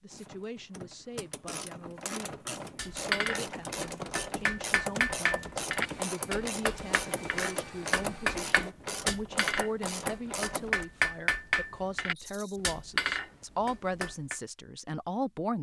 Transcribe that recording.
The situation was saved by General Greene, who saw what had happened, changed his own plans, and diverted the attack of the British to his own position, from which he poured in heavy artillery fire that caused them terrible losses. All brothers and sisters, and all born